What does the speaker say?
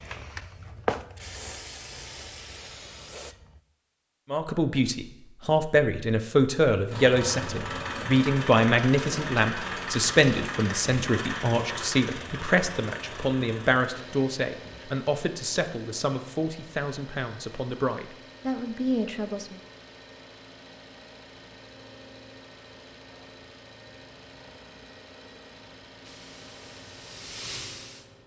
Remarkable beauty, half buried in a fauteuil of yellow satin, reading by a magnificent lamp suspended from the centre of the arched ceiling. He pressed the match upon the embarrassed D'Orsay and offered to settle the sum of £40,000 upon the bride. That would be a troublesome.